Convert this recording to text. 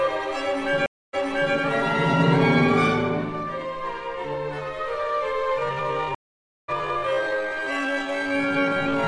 (no speech)